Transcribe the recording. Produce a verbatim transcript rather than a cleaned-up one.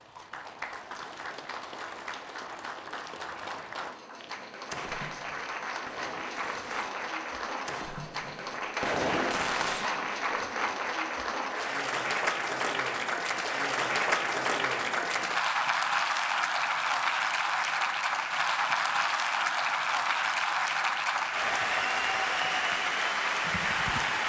(no speech)